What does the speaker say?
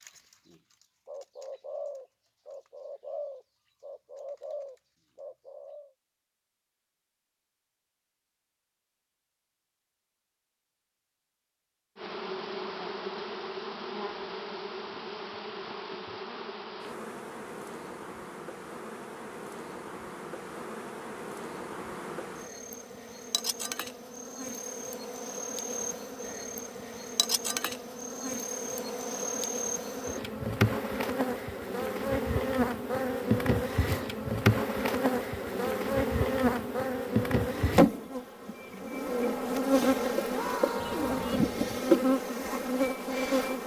(no speech)